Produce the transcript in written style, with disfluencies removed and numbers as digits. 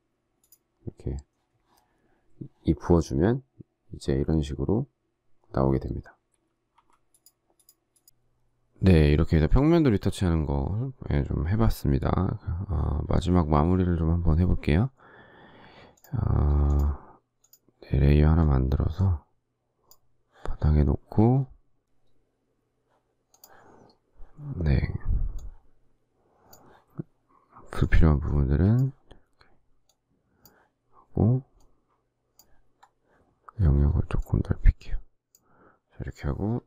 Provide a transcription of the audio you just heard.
이렇게 부어주면 이제 이런 식으로 나오게 됩니다. 네, 이렇게 해서 평면도 리터치하는 거 좀 해봤습니다. 마지막 마무리를 좀 한번 해볼게요. 네, 레이어 하나 만들어서 바닥에 놓고, 네, 불필요한 부분들은 하고 영역을 조금 넓힐게요. 자, 이렇게 하고